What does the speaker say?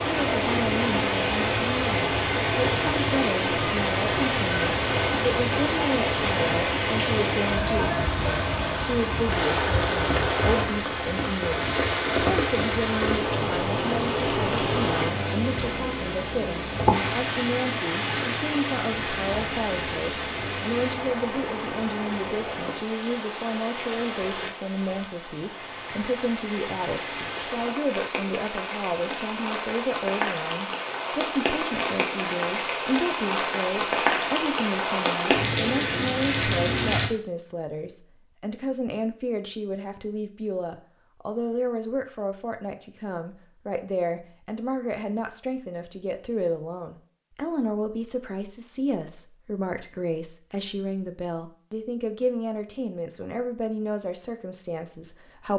sounds better now that continue. It was giving me a power, and she was going too. She was busiest with old beasts and timber. Other things living in this farm was Mother and Mr. Coffin the kitten. As for Nancy, she stood in front of the parlor fireplace, and when she heard the hoot of the engine in the distance, she removed the 4 mortuary vases from the mantelpiece and took them to the attic, while Gilbert from the upper hall was chanting a favorite old line. Just be patient for a few days, and don't be afraid. Everything will come right. The next morning's post brought business letters, and Cousin Anne feared she would have to leave Beulah, although there was work for a fortnight to come, right there, and Margaret had not strength enough to get through it alone. Eleanor will be surprised to see us, remarked Grace, as she rang the bell. They think of giving entertainments when everybody knows our circumstances, how